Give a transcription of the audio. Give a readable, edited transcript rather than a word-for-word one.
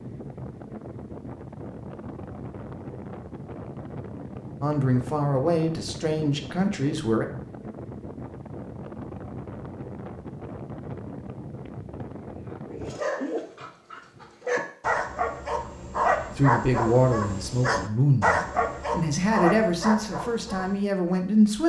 Wandering far away to strange countries where through the big water and the smoke of the moon, and has had it ever since the first time he ever went and swim.